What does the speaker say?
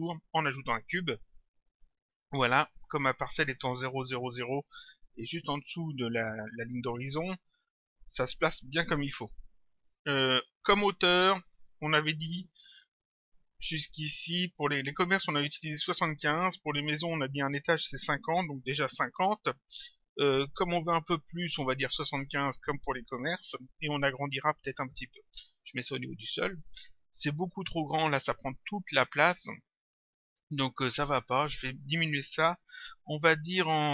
en ajoutant un cube. Voilà, comme ma parcelle est en 0, 0, 0 et juste en dessous de la ligne d'horizon, ça se place bien comme il faut. Comme hauteur, on avait dit jusqu'ici, pour les commerces, on a utilisé 75. Pour les maisons, on a dit un étage, c'est 50, donc déjà 50. Comme on veut un peu plus, on va dire 75 comme pour les commerces, et on agrandira peut-être un petit peu. Je mets ça au niveau du sol. C'est beaucoup trop grand, là ça prend toute la place, donc ça va pas, je vais diminuer ça, on va dire en